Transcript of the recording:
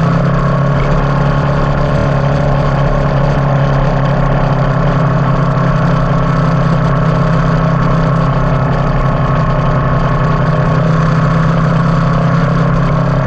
(no speech)